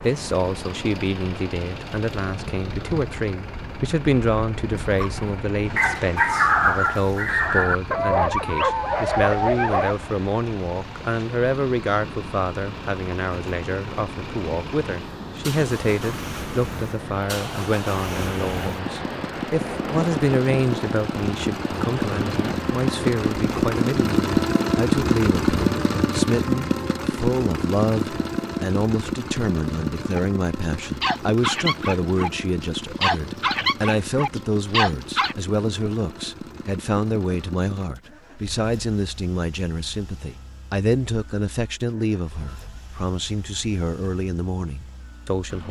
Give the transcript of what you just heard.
This also she obediently did, and at last came to 2 or 3, which had been drawn to defray some of the late expense of her clothes, board, and education. Miss Melbury went out for a morning walk, and her ever regardful father, having an hour's leisure, offered to walk with her. She hesitated, looked at the fire, and went on in a low voice. "If what has been arranged about me should come to anything, my sphere would be quite a middle one." I took leave of her, smitten, full of love, and almost determined on declaring my passion. I was struck by the words she had just uttered, and I felt that those words, as well as her looks, had found their way to my heart, besides enlisting my generous sympathy. I then took an affectionate leave of her, promising to see her early in the morning. Social